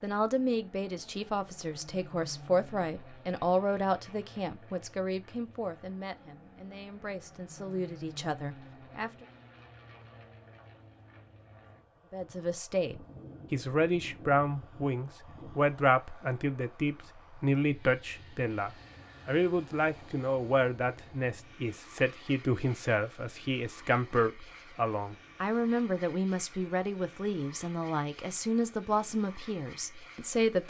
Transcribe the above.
Then Al-Damigh bade his chief officers take horse forthright, and all rode out to the camp, whence Gharib came forth and met him, and they embraced and saluted each other. After beds of estate, his reddish-brown wings were dropped until the tips nearly touched the lap. "I really would like to know where that nest is," said he to himself as he scampered along. "I remember that we must be ready with leaves and the like as soon as the blossom appears. Say that